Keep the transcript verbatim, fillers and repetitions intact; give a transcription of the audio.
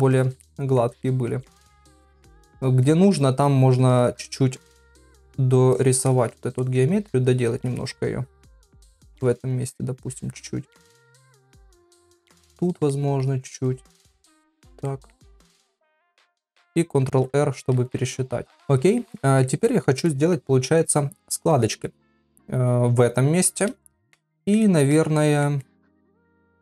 более гладкие были. Где нужно, там можно чуть-чуть дорисовать вот эту вот геометрию, доделать немножко ее. В этом месте, допустим, чуть-чуть. Тут, возможно, чуть-чуть. Так. И контрол эр, чтобы пересчитать. Окей. А теперь я хочу сделать, получается, складочки э, в этом месте. И, наверное,